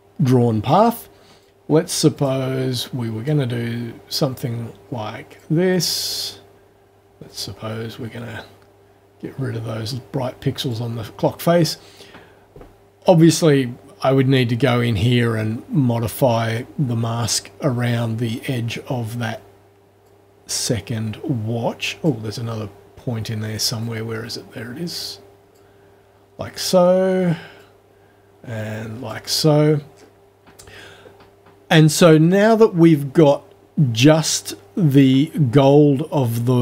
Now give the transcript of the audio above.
drawn path. Let's suppose we were going to do something like this. Let's suppose we're going to get rid of those bright pixels on the clock face. Obviously, I would need to go in here and modify the mask around the edge of that second watch. Oh, there's another point in there somewhere. Where is it? There it is. Like so. And like so. And so now that we've got just the gold of the